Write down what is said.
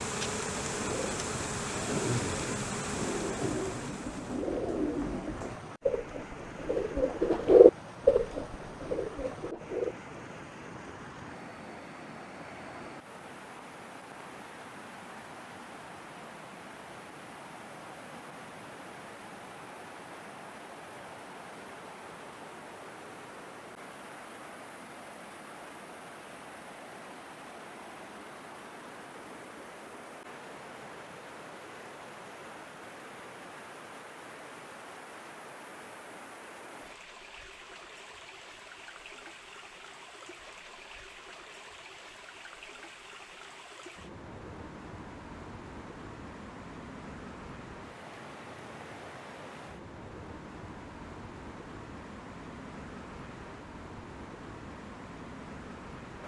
(no speech)